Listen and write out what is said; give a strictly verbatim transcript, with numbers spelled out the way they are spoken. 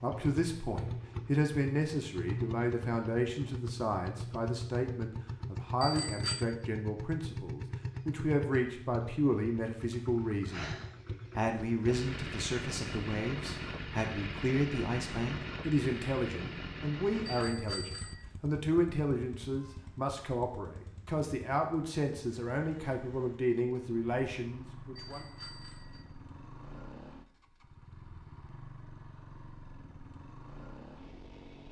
Up to this point, it has been necessary to lay the foundations of the science by the statement of highly abstract general principles, which we have reached by purely metaphysical reasoning. Had we risen to the surface of the waves? Had we cleared the ice bank? It is intelligent, and we are intelligent, and the two intelligences must cooperate, because the outward senses are only capable of dealing with the relations which one...